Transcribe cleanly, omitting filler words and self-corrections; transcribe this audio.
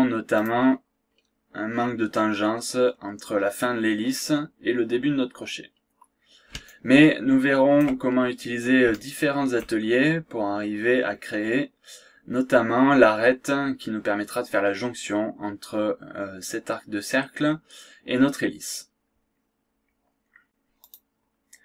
notamment un manque de tangence entre la fin de l'hélice et le début de notre crochet. Mais nous verrons comment utiliser différents ateliers pour arriver à créer notamment l'arête qui nous permettra de faire la jonction entre cet arc de cercle et notre hélice.